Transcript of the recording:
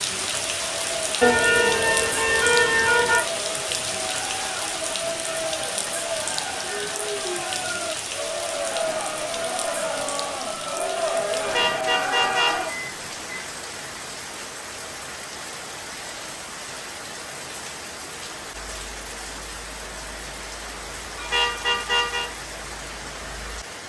(no speech)